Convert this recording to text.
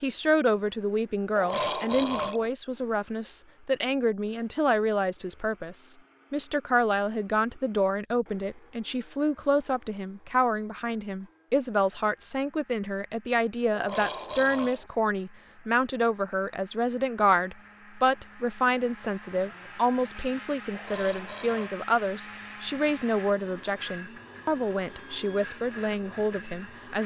He strode over to the weeping girl, and in his voice was a roughness that angered me until I realized his purpose. Mr. Carlyle had gone to the door and opened it, and she flew close up to him, cowering behind him. Isabel's heart sank within her at the idea of that stern Miss Corny mounted over her as resident guard, but, refined and sensitive, almost painfully considerate of the feelings of others, she raised no word of objection. "Barbara went," she whispered, laying hold of him, as